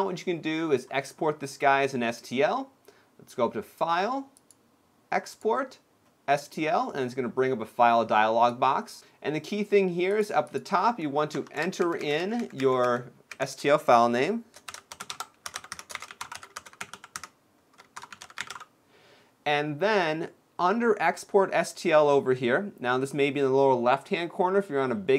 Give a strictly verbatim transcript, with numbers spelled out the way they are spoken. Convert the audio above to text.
What you can do is export this guy as an S T L. Let's go up to File, Export, S T L, and it's going to bring up a file dialog box. And the key thing here is up the top, you want to enter in your S T L file name. And then under Export S T L over here, now this may be in the lower left-hand corner if you're on a big